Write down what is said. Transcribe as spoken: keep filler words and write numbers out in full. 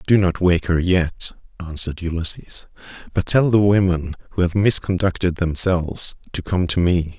"Do not wake her yet," answered Ulysses, "but tell the women who have misconducted themselves to come to me.